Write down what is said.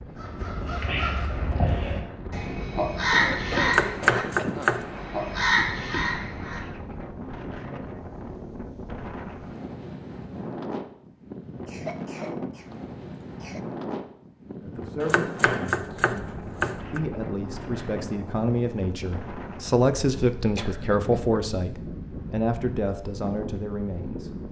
He at least respects the economy of nature, selects his victims with careful foresight, and after death does honor to their remains.